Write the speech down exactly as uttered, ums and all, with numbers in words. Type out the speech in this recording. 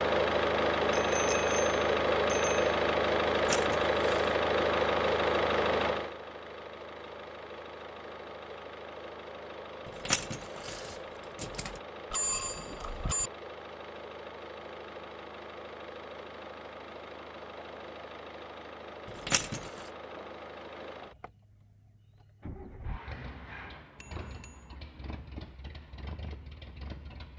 (no speech)